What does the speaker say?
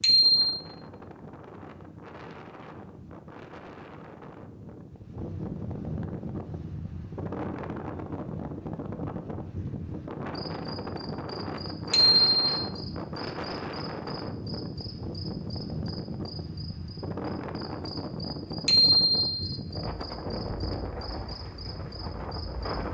(no speech)